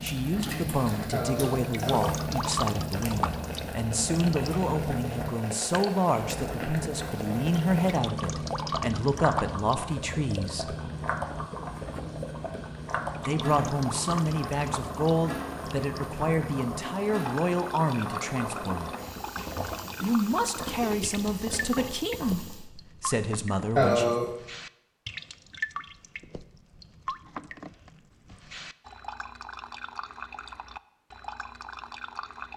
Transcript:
She used the bone to dig away the wall each side of the window, and soon the little opening had grown so large that the princess could lean her head out of it and look up at lofty trees. They brought home so many bags of gold that it required the entire royal army to transport it. "You must carry some of this to the king," said his mother when